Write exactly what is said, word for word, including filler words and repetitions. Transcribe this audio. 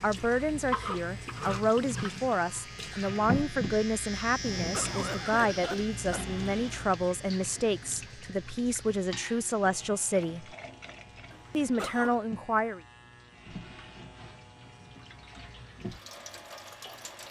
Our burdens are here, our road is before us, and the longing for goodness and happiness is the guide that leads us through many troubles and mistakes to the peace which is a true celestial city. These maternal inquiries.